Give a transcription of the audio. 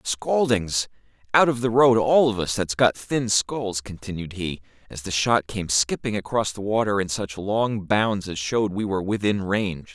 Scaldings! Out of the road, all of us that's got thin skulls," continued he, as the shot came skipping across the water in such long bounds as showed we were within range.